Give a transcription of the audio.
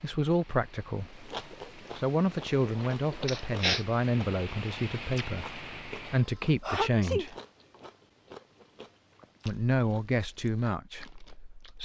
This was all practical, so one of the children went off with a penny to buy an envelope and a sheet of paper, and to keep the change. No, or guess too much.